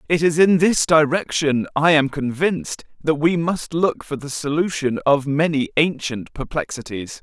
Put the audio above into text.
It is in this direction, I am convinced, that we must look for the solution of many ancient perplexities.